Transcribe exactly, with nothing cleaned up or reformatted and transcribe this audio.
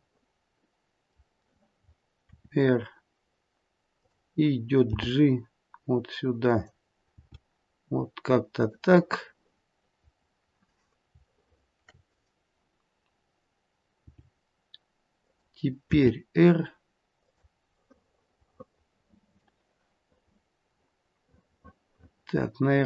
R. И идет G вот сюда. Вот как-то так. Теперь R. Так, на